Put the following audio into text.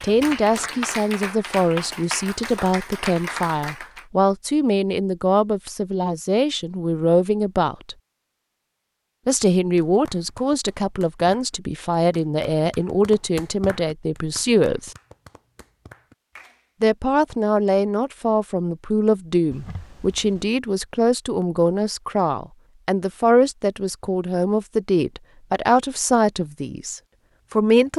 10 dusky sons of the forest were seated about the campfire, while 2 men in the garb of civilization were roving about. Mr. Henry Waters caused a couple of guns to be fired in the air in order to intimidate their pursuers. Their path now lay not far from the Pool of Doom, which indeed was close to Umgona's kraal, and the forest that was called Home of the Dead, but out of sight of these. For mental